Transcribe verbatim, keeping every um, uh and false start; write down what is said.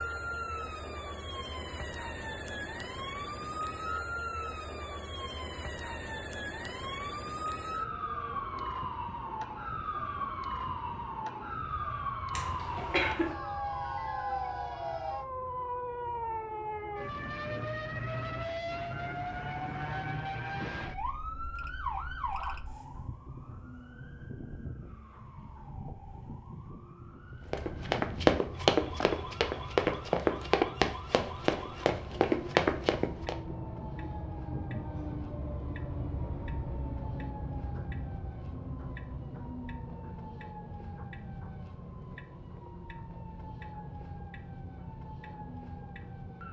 (no speech)